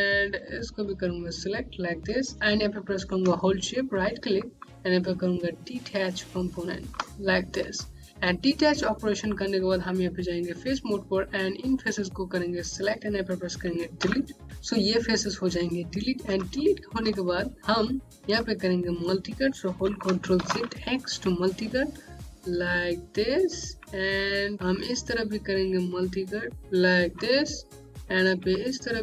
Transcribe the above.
And इसको भी करूंगा सिलेक्ट लाइक दिस एंड यहाँ पे प्रेस करूंगा hold shift right click and यहाँ पे करूंगा detach component like this and detach operation करने के बाद हम यहाँ पे जाएंगे फेस मोड पर एंड इन फेसेस को करेंगे सिलेक्ट एंड यहाँ पे प्रेस करेंगे डिलीट। सो ये फेसेस हो जाएंगे डिलीट एंड डिलीट होने के बाद हम यहाँ पे करेंगे multi cut. So hold control shift x to multi cut like this and हम इस तरह भी करेंगे multi cut like this and यहाँ पे इस तरह